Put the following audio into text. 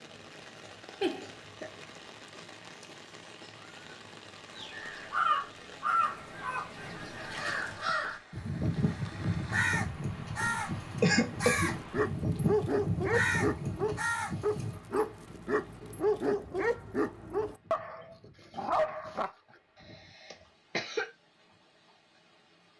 (no speech)